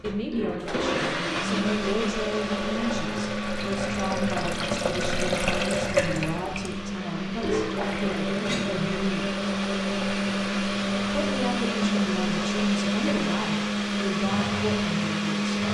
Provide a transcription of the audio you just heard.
It may be our job. Some of those early definitions were strong bonds to the shared and raw to town post after the but the application of the machines under the line were not important.